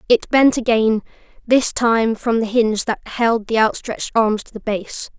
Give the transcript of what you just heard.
It bent again, this time from the hinge that held the outstretched arms to the base.